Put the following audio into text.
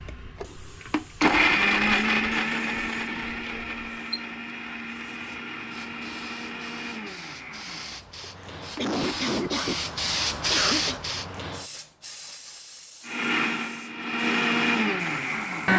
(no speech)